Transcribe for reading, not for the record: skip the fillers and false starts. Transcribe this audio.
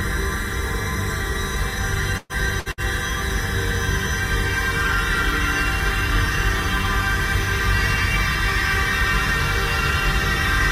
(no speech)